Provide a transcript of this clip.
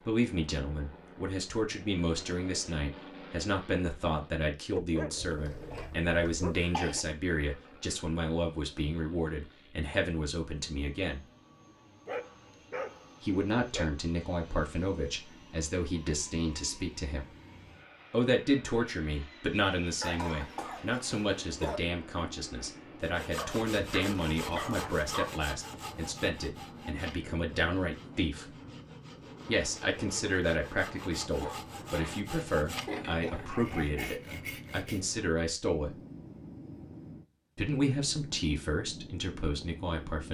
Believe me, gentlemen, what has tortured me most during this night has not been the thought that I'd killed the old servant, and that I was in danger of Siberia just when my love was being rewarded and heaven was open to me again. He would not turn to Nikolai Parfenovitch as though he disdained to speak to him. Oh, that did torture me, but not in the same way. Not so much as the damned consciousness that I had torn that damn money off my breast at last and spent it and had become a downright thief. Yes, I consider that I practically stole it, but if you prefer, I appropriated it. I consider I stole it. Didn't we have some tea first? Interposed Nikolai Parfenovitch.